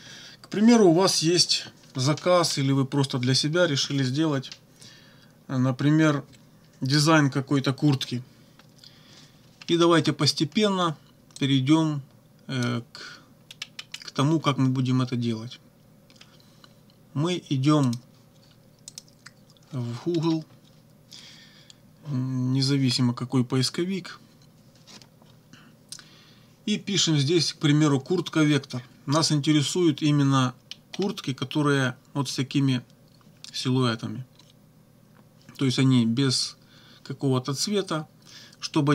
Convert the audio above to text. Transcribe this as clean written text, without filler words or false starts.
К примеру, у вас есть заказ, или вы просто для себя решили сделать, например, дизайн какой-то куртки. И давайте постепенно перейдем к тому, как мы будем это делать. Мы идем в Google, независимо какой поисковик, и пишем здесь, к примеру, куртка Вектор. Нас интересуют именно куртки, которые вот с такими силуэтами. То есть они без какого-то цвета, чтобы